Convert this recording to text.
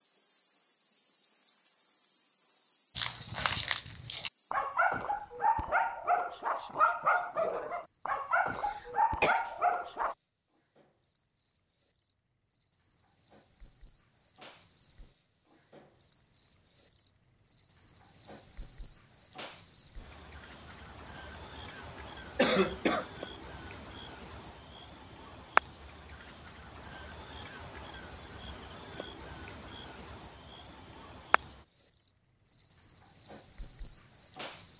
(no speech)